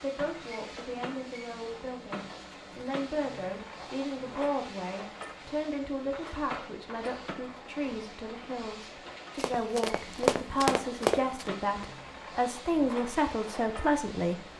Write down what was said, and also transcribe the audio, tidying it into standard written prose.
They both walked to the end of the row of buildings, and then Burgo, leading the broad way, turned into a little path which led up through the trees to the hills. As their walk, Mr. Palliser suggested that, as things were settled so pleasantly,